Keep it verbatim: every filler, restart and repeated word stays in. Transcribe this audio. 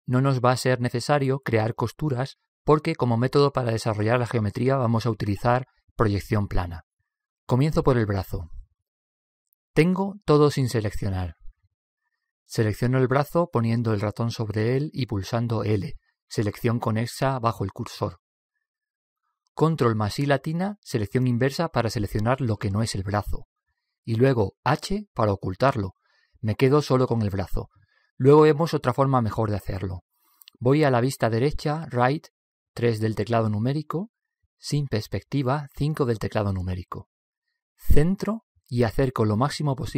no nos va a ser necesario crear costuras porque como método para desarrollar la geometría vamos a utilizar proyección plana. Comienzo por el brazo. Tengo todo sin seleccionar. Selecciono el brazo poniendo el ratón sobre él y pulsando L, selección conexa bajo el cursor. Control más I latina, selección inversa para seleccionar lo que no es el brazo. Y luego H para ocultarlo. Me quedo solo con el brazo. Luego vemos otra forma mejor de hacerlo. Voy a la vista derecha, Right, tres del teclado numérico, sin perspectiva, cinco del teclado numérico. Centro y acerco lo máximo posible